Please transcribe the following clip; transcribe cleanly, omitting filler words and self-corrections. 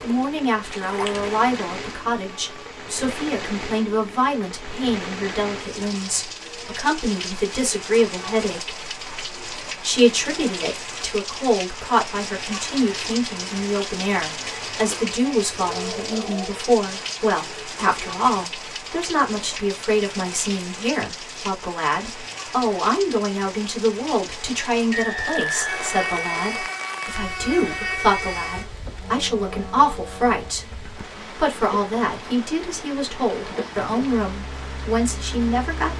The morning after our arrival at the cottage, Sophia complained of a violent pain in her delicate limbs, accompanied with a disagreeable headache. She attributed it to a cold caught by her continued paintings in the open air, as the dew was falling the evening before. Well, after all, there's not much to be afraid of my seeing here, thought the lad. Oh, I'm going out into the world to try and get a place, said the lad. If I do, thought the lad, I shall look an awful fright. But for all that, he did as he was told, her own room, whence she never got